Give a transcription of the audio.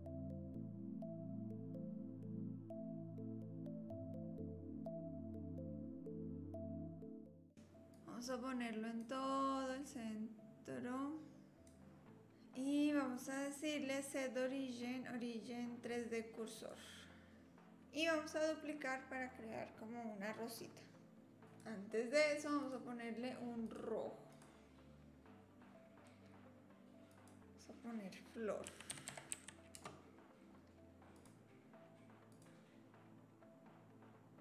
Vamos a ponerlo en todo el centro. Y vamos a decirle set origin 3D cursor. Y vamos a duplicar para crear como una rosita. Antes de eso vamos a ponerle un rojo. Vamos a poner flor.